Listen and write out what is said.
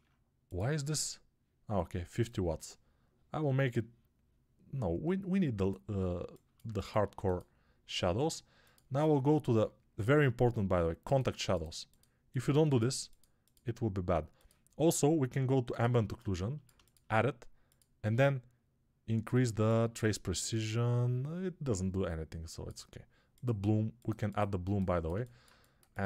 Why is this? Oh, okay, 50 watts. I will make it... No, we need the hardcore shadows. Now we'll go to the very important, by the way, contact shadows. If you don't do this, it will be bad. Also, we can go to ambient occlusion, add it, and then increase the trace precision. It doesn't do anything, so it's okay. The bloom, we can add the bloom, by the way.